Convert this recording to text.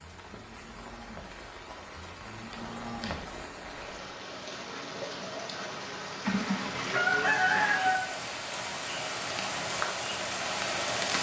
(no speech)